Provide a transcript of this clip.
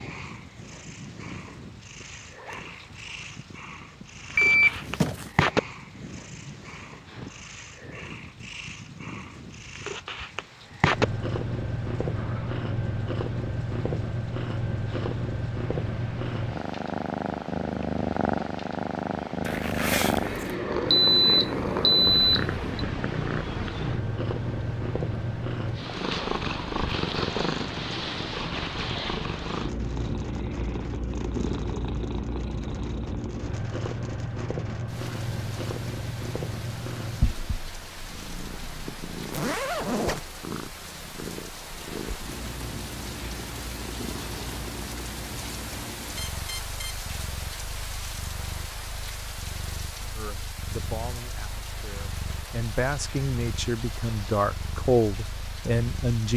The balmy atmosphere and basking nature become dark, cold, and ungenial.